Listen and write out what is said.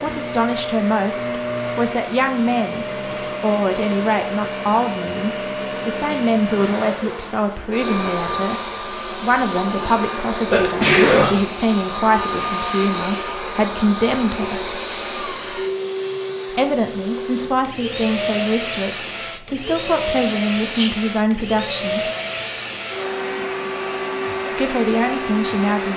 What astonished her most was that young men, or at any rate not old men, the same men who had always looked so approvingly at her, one of them, the public prosecutor, whom she had seen in quite a different humour, had condemned her. Evidently, in spite of his being so ruthless, he still felt pleasure in listening to his own productions. Give her the only thing she now desired.